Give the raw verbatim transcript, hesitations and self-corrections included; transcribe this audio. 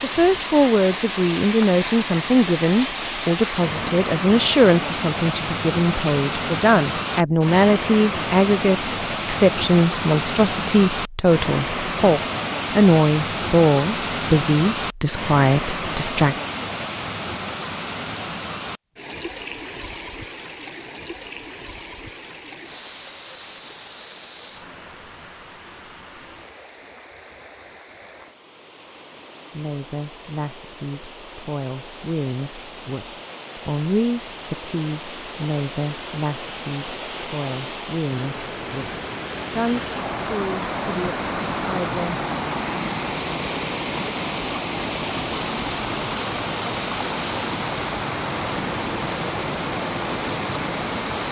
The first four words agree in denoting something given or deposited as an assurance of something to be given, paid, or done. Abnormality, aggregate, exception, monstrosity, total. Ho, annoy, bore, busy, disquiet, distract. Labor, lassitude, toil, weariness, work. Ennui, fatigue, labor, lassitude, toil, weariness, work. Dunce, fool, idiot, idler.